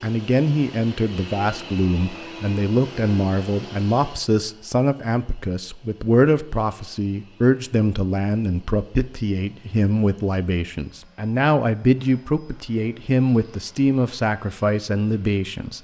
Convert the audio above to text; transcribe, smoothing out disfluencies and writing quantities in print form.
And again he entered the vast gloom, and they looked and marveled, and Mopsus, son of Ampycus, with word of prophecy, urged them to land and propitiate him with libations. And now I bid you propitiate him with the steam of sacrifice and libations.